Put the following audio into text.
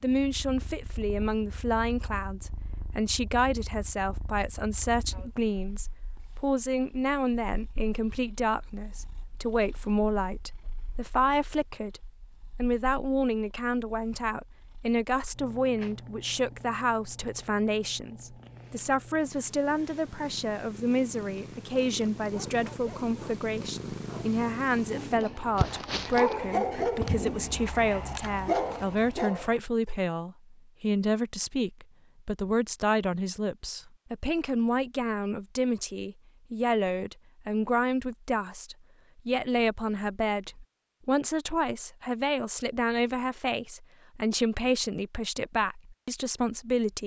The moon shone fitfully among the flying clouds, and she guided herself by its uncertain gleams, pausing now and then in complete darkness to wait for more light. The fire flickered, and without warning the candle went out in a gust of wind which shook the house to its foundations. The sufferers were still under the pressure of the misery occasioned by this dreadful conflagration. In her hands it fell apart, broken, because it was too frail to tear. Albert turned frightfully pale. He endeavored to speak, but the words died on his lips. A pink and white gown of dimity, yellowed and grimed with dust, yet lay upon her bed. Once or twice her veil slipped down over her face, and she impatiently pushed it back. Responsibility